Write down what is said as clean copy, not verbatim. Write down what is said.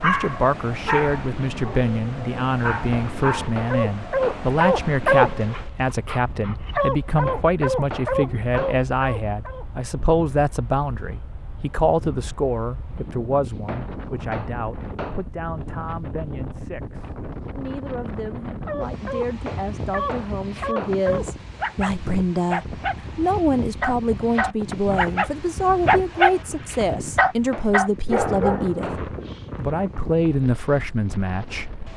Mr. Barker shared with Mr. Benyon the honor of being first man in. The Latchmere captain, as a captain, had become quite as much a figurehead as I had. I suppose that's a boundary. He called to the scorer, if there was one, which I doubt, put down Tom Benyon 6. Neither of them had quite dared to ask Dr. Holmes for his. Right, Brenda. No one is probably going to be to blame, for the bazaar will be a great success, interposed the peace-loving Edith. But I played in the freshmen's match.